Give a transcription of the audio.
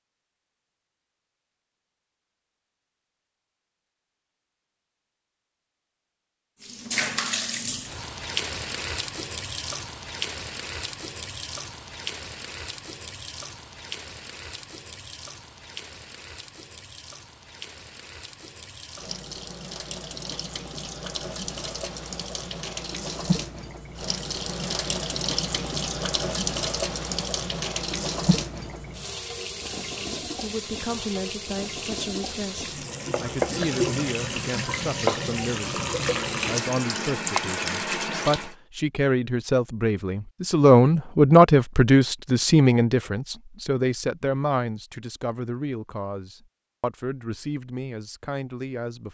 You would be complimented by such a request. I could see that Leah began to suffer from nervousness, as on these first occasions, but she carried herself bravely. This alone would not have produced the seeming indifference, so they set their minds to discover the real cause. Otford received me as kindly as before.